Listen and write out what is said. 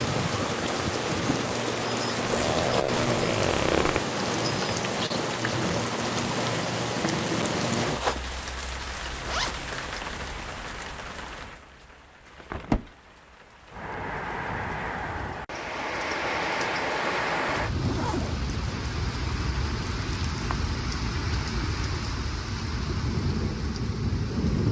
(no speech)